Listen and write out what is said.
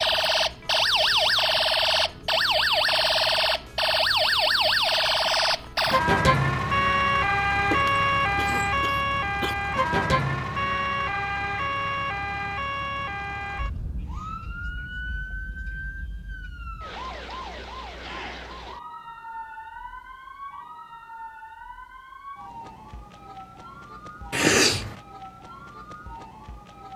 (no speech)